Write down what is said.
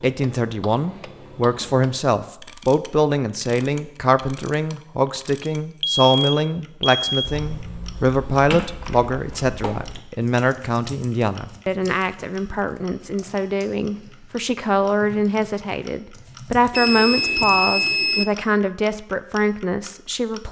1831, works for himself. Boat building and sailing, carpentering, hog sticking, sawmilling, blacksmithing, river pilot, logger, etc. in Menard County, Indiana. Did an act of impertinence in so doing, for she colored and hesitated. But after a moment's pause, with a kind of desperate frankness, she replied,